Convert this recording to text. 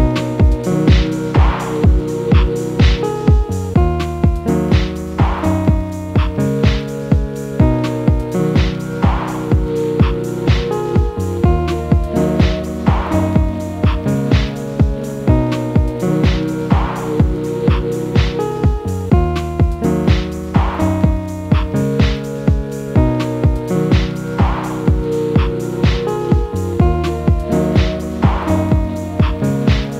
(no speech)